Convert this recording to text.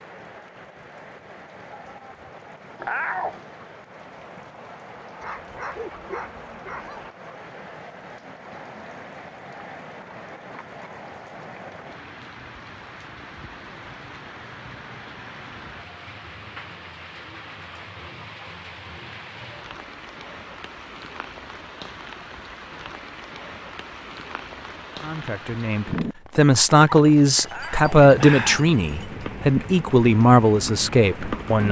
Ow! Contractor named Themistocles Capodimitrini had an equally marvelous escape one